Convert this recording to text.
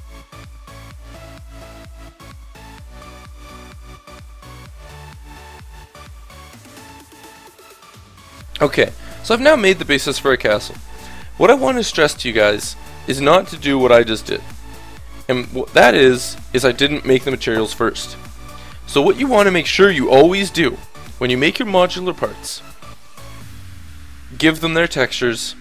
Okay, so I've now made the basis for a castle. What I want to stress to you guys is not to do what I just did. And what that is I didn't make the materials first. So what you want to make sure you always do when you make your modular parts, give them their textures,